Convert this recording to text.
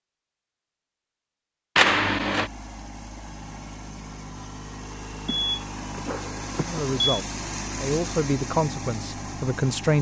A result may also be the consequence of a constrained